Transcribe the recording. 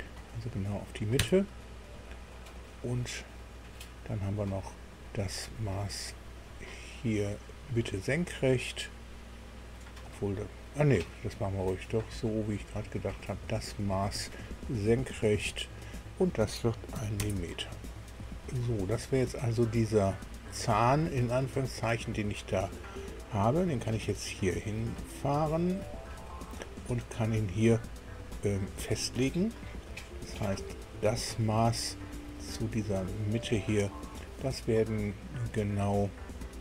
Also genau auf die Mitte. Und dann haben wir noch das Maß hier bitte senkrecht. Obwohl, ne, das machen wir ruhig doch so, wie ich gerade gedacht habe. Das Maß senkrecht und das wird 1 mm. So, das wäre jetzt also dieser Zahn in Anführungszeichen, den ich da habe. Den kann ich jetzt hier hinfahren und kann ihn hier festlegen. Das heißt, das Maß zu dieser Mitte hier, das werden genau